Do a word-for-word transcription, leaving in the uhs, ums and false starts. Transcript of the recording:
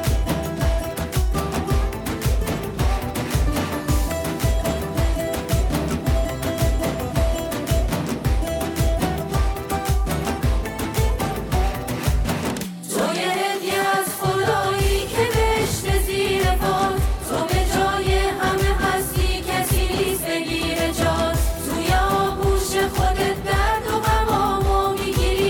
(no speech)